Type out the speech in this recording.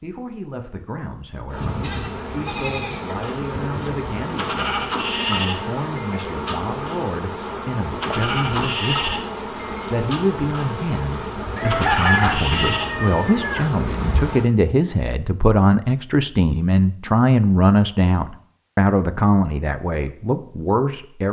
Before he left the grounds, however, he strolled slyly around to the candy shop and informed Mr. Bob Lord in a very hoarse whisper that he would be on hand at the time appointed. Well, this gentleman took it into his head to put on extra steam and try and run us down out of the colony that way. Look worse every